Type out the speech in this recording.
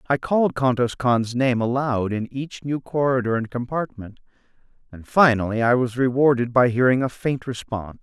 I called Kantos Kan's name aloud in each new corridor and compartment, and finally I was rewarded by hearing a faint response.